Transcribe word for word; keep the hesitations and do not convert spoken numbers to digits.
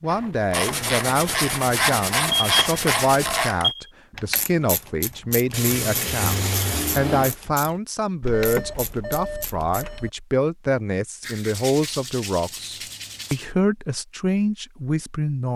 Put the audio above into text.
One day, when out with my gun, I shot a white cat, the skin of which made me a couch. And I found some birds of the dove tribe which built their nests in the holes of the rocks. I heard a strange whispering noise.